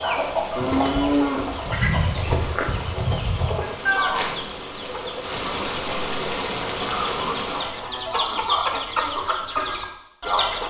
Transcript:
(no speech)